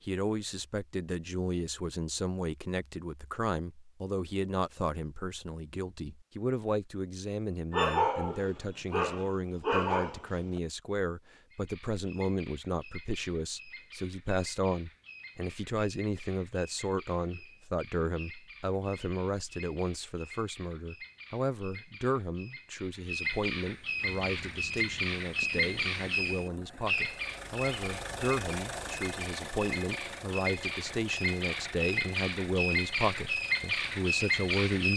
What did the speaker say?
He had always suspected that Julius was in some way connected with the crime, although he had not thought him personally guilty. He would have liked to examine him then and there, touching his luring of Bernard to Crimea Square, but the present moment was not propitious, so he passed on. And if he tries anything of that sort on, thought Durham, I will have him arrested at once for the first murder. However, Durham, true to his appointment, arrived at the station the next day and had the will in his pocket. Who is such a worthy